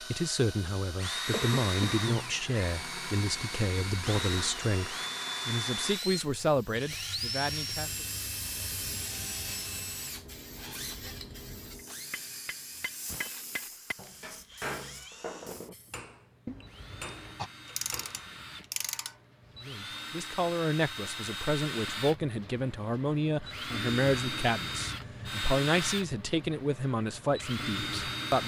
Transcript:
It is certain, however, that the mind did not share in this decay of the bodily strength. When his obsequies were celebrated, Evadne cast... This collar or necklace was a present which Vulcan had given to Harmonia on her marriage with Cadmus, and Polynices had taken it with him on his flight from Thebes.